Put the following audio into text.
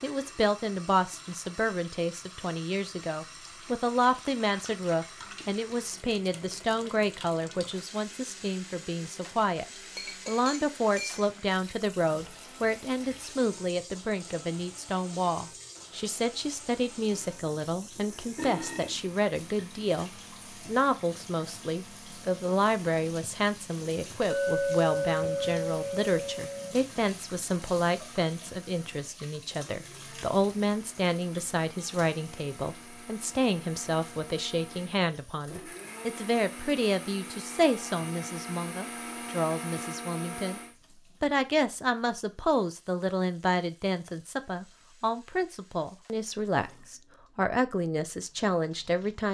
It was built in the Boston suburban taste of 20 years ago, with a lofty mansard roof, and it was painted the stone gray color which was once esteemed for being so quiet. The lawn before it sloped down to the road, where it ended smoothly at the brink of a neat stone wall. She said she studied music a little, and confessed that she read a good deal, novels mostly, though the library was handsomely equipped with well-bound general literature. They fenced with some polite fence of interest in each other, the old man standing beside his writing table, and staying himself with a shaking hand upon it. "It's very pretty of you to say so, Mrs. Munger," drawled Mrs. Wilmington, "but I guess I must oppose the little invited dance and supper on principle." Miss relaxed. Our ugliness is challenged every time